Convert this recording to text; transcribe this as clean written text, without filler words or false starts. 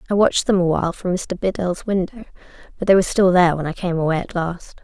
I watched them a while from Mr. Biddell's window, but they were still there when I came away at last.